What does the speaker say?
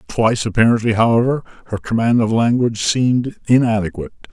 Twice, apparently, however, her command of language seemed inadequate.